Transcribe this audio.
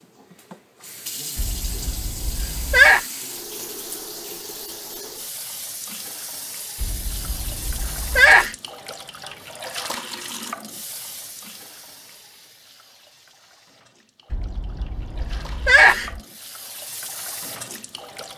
(no speech)